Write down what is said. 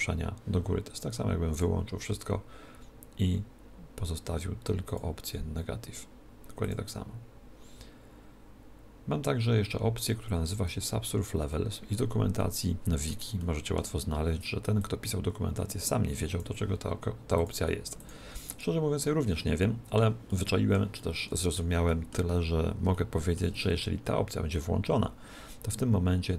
do góry. To jest tak samo, jakbym wyłączył wszystko i pozostawił tylko opcję negatyw. Dokładnie tak samo. Mam także jeszcze opcję, która nazywa się Subsurf Levels i z dokumentacji na wiki możecie łatwo znaleźć, że ten, kto pisał dokumentację, sam nie wiedział, do czego ta opcja jest. Szczerze mówiąc, ja również nie wiem, ale wyczaiłem, czy też zrozumiałem tyle, że mogę powiedzieć, że jeżeli ta opcja będzie włączona, to w tym momencie